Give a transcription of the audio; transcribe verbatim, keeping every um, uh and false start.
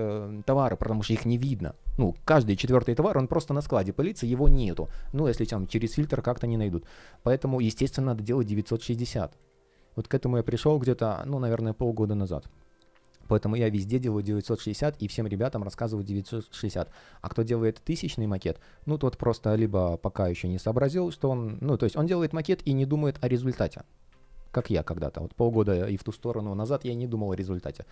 э, товары, потому что их не видно. Ну, каждый четвертый товар, он просто на складе пылится, его нету. Ну, если там через фильтр как-то не найдут. Поэтому, естественно, надо делать девятьсот шестьдесят. Вот к этому я пришел где-то, ну, наверное, полгода назад. Поэтому я везде делаю девятьсот шестьдесят и всем ребятам рассказываю девятьсот шестьдесят. А кто делает тысячный макет, ну тот просто либо пока еще не сообразил, что он... Ну, то есть он делает макет и не думает о результате. Как я когда-то. Вот полгода и в ту сторону назад я не думал о результате.